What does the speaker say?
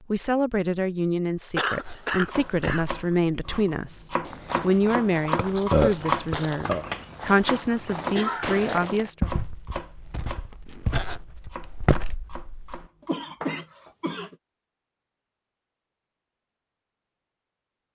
We celebrated our union in secret, and secret it must remain between us. When you are married, you will approve this reserve. Consciousness of these three obvious...